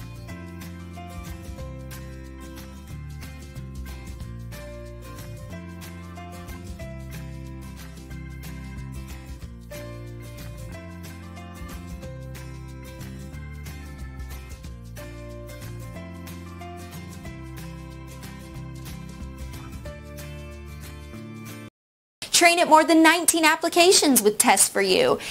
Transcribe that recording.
Train at more than 19 applications with tests for you.